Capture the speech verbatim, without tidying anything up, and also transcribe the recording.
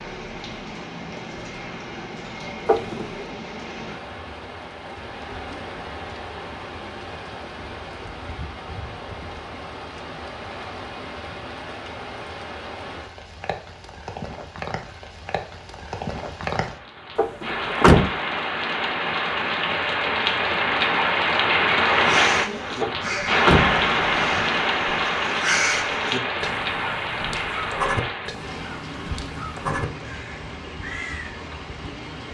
(no speech)